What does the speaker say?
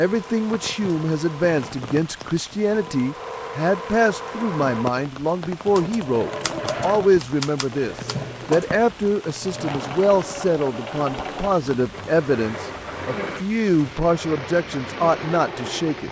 Everything which Hume has advanced against Christianity had passed through my mind long before he wrote. Always remember this, that after a system is well settled upon positive evidence, a few partial objections ought not to shake it.